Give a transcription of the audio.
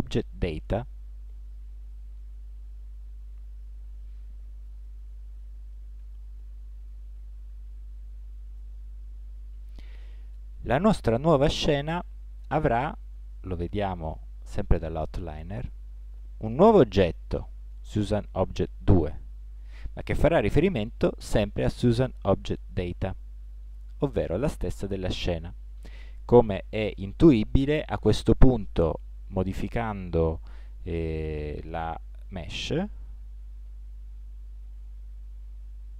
object data, la nostra nuova scena avrà, lo vediamo sempre dall'outliner, un nuovo oggetto, Susan Object 2, ma che farà riferimento sempre a Susan Object Data, ovvero la stessa della scena. Come è intuibile, a questo punto, modificando la mesh,